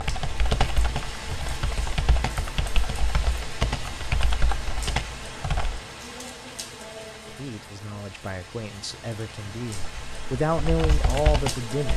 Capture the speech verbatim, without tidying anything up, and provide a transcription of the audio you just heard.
Indeed, is knowledge by acquaintance ever can be, without knowing all that the dim